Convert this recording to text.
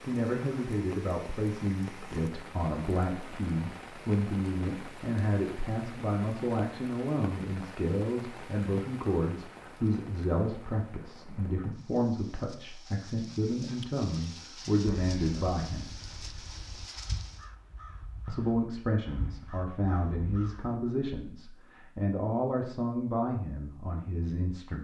He never hesitated about placing it on a black key when convenient, and had it passed by muscle action alone in scales and broken chords, whose zealous practice in different forms of touch, accent, rhythm, and tone were demanded by him. Possible expressions are found in his compositions, and all are sung by him on his instrument.